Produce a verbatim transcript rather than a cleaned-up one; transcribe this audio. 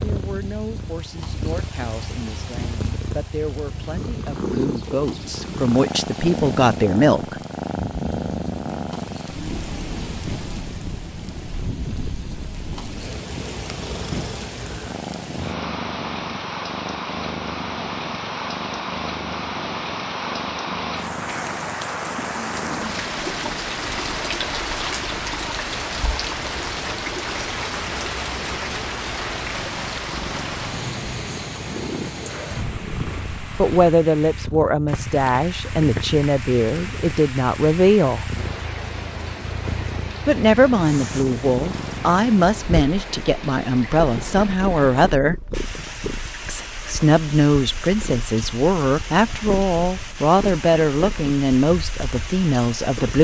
There were no horses nor cows in this land, but there were plenty of blue goats from which the people got their milk. But whether the lips wore a mustache and the chin a beard, it did not reveal. But never mind the blue wolf. I must manage to get my umbrella somehow or other. Snub-nosed princesses were, after all, rather better looking than most of the females of the blue